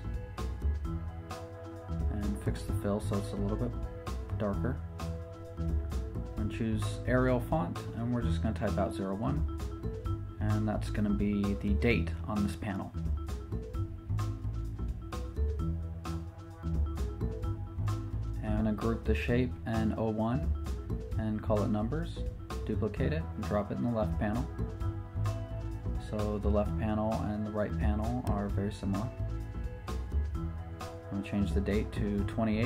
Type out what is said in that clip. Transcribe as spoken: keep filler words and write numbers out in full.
and fix the fill so it's a little bit darker. And choose Arial font, and we're just going to type out zero one, and that's going to be the date on this panel. And I group the shape N zero one and call it numbers, duplicate it, and drop it in the left panel. So the left panel and the right panel are very similar. I'm going to change the date to twenty-eight.